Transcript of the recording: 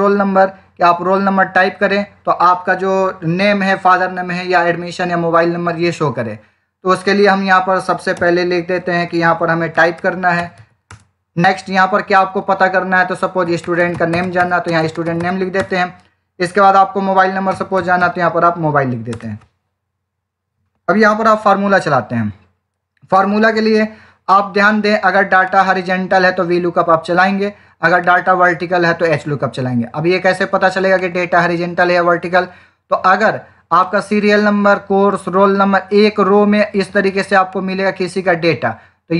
Roll number कि आप roll number type करें तो आपका जो नेम है, फादर नेम है या एडमिशन या मोबाइल नंबर ये शो करे। तो उसके लिए हम यहाँ पर सबसे पहले लिख देते हैं कि यहाँ पर हमें टाइप करना है। नेक्स्ट यहाँ पर क्या आपको पता करना है, तो सपोज स्टूडेंट का नेम जानना, तो यहाँ स्टूडेंट नेम लिख देते हैं। इसके बाद आपको मोबाइल नंबर सपोज जानना, तो यहाँ पर आप मोबाइल लिख देते हैं। अब यहाँ पर आप फार्मूला चलाते हैं। फार्मूला के लिए आप ध्यान दें, अगर डाटा हॉरिजॉन्टल है तो वी लुकअप आप चलाएंगे, अगर डाटा वर्टिकल है तो एच लुकअप चलाएंगे। अब ये कैसे पता चलेगा कि डेटा हॉरिजॉन्टल है या वर्टिकल, तो अगर आपका serial number, course, roll number एक रो में इस तरीके से आपको मिलेगा किसी का डेटा, तो